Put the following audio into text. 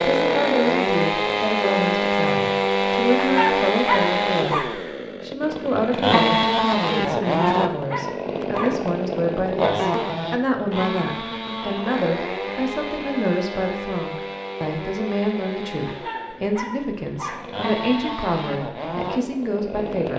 physical limitations and wellness decline. To live with a fellow parent alone, she must go out of her way to accommodate so many travelers. And this one is led by this, and that one by that, and another by something unnoticed by the throng. Then does a man learn the truth and significance of that ancient proverb that kissing goes by favor.